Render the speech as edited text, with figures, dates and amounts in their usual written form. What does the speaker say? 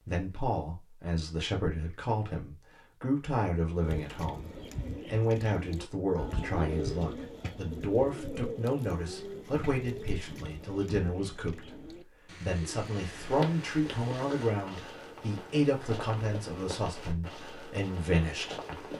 Then Paul, as the shepherd had called him, grew tired of living at home, and went out into the world to try his luck. The dwarf took no notice, but waited patiently till the dinner was cooked. Then suddenly throwing the treat Homer on the ground, he ate up the contents of the saucepan and vanished.